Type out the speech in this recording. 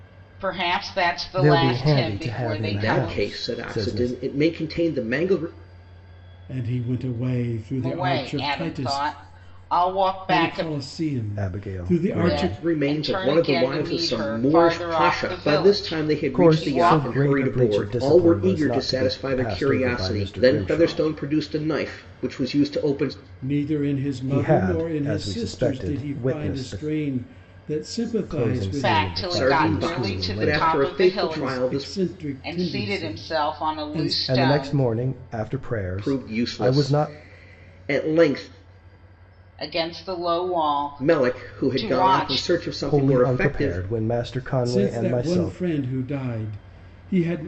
Perhaps that's the last hymn before they die. In that case, said Oxenden, it may contain the mangled... And he went away through the arch of Titus. Thought, I'll walk back to Colosseum, Abigail. Through the arch of remains of one of the wives of some Moorish pasha. By this time they had reached the yacht and hurried aboard. All were eager to satisfy their curiosity. Then Featherstone produced a knife, which was used to open... Neither in his mother nor in his sisters did he find a strain that sympathized with him. Till he got nearly to the top of the hill and seated himself on a loose stone. And the next morning, after prayers, proved useless. I was not... At length, against the low wall, Melek, who had gone off in search of something more effective, when Master Conway and myself, one friend who died, he had